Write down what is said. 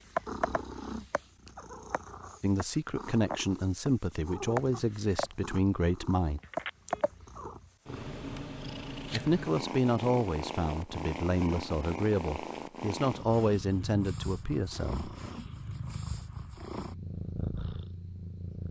The secret connection and sympathy which always exist between great minds. If Nicholas be not always found to be blameless or agreeable, he is not always intended to appear so.